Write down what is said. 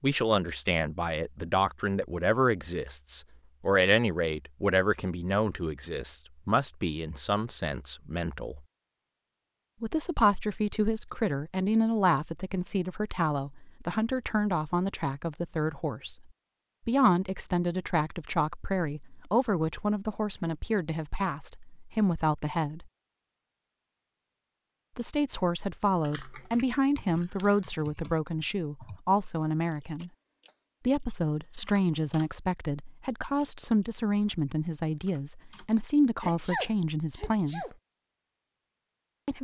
we shall understand by it the doctrine that whatever exists, or at any rate whatever can be known to exist, must be in some sense mental. With this apostrophe to his critter ending in a laugh at the conceit of her tallow, the hunter turned off on the track of the third horse. Beyond extended a tract of chalk prairie, over which one of the horsemen appeared to have passed, him without the head. The States horse had followed, and behind him the roadster with the broken shoe, also an American. The episode, strange as unexpected, had caused some disarrangement in his ideas, and seemed to call for a change in his plans.